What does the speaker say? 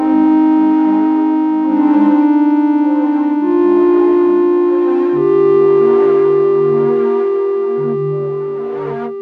(no speech)